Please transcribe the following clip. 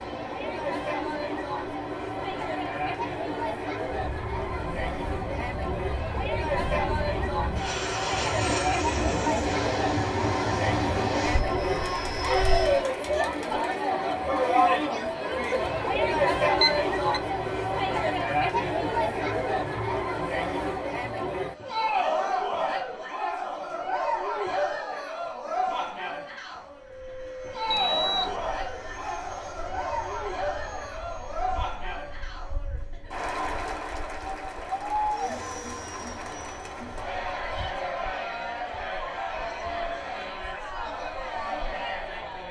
(no speech)